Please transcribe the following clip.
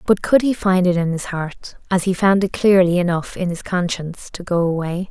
But could he find it in his heart, as he found it clearly enough in his conscience, to go away?